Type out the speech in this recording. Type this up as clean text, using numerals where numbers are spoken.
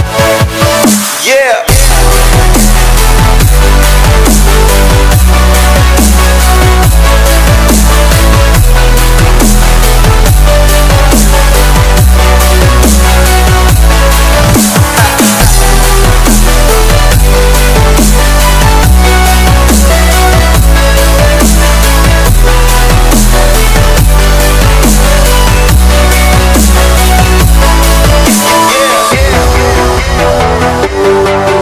Yeah.